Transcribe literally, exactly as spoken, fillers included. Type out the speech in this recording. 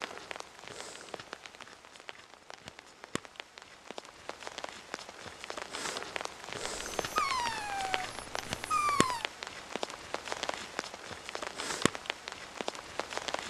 (no speech)